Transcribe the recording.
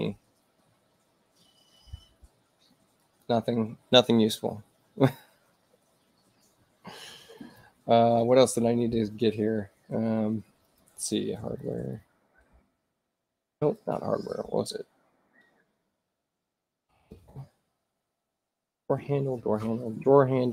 Nothing useful. What else did I need to get here? Let's see, hardware. Nope, not hardware. What was it? Door handle.